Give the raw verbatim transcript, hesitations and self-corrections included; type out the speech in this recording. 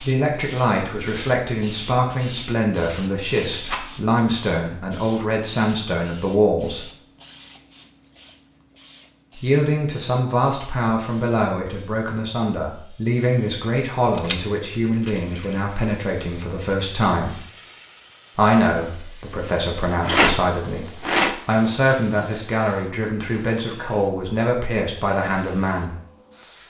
The electric light was reflected in sparkling splendour from the schist, limestone and old red sandstone of the walls. Yielding to some vast power from below, it had broken asunder, leaving this great hollow into which human beings were now penetrating for the first time. I know, the professor pronounced decidedly. I am certain that this gallery driven through beds of coal was never pierced by the hand of man.